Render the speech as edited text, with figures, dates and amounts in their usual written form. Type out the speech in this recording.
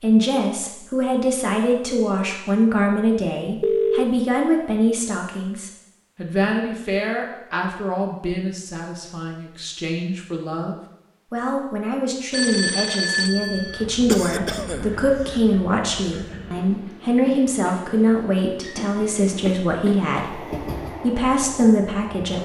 and Jess, who had decided to wash one garment a day, had begun with Benny's stockings. Had Vanity Fair, after all, been a satisfying exchange for love? Well, when I was trimming the edges near the kitchen door, the cook came and watched me, and Henry himself could not wait to tell his sisters what he had. He passed them the package at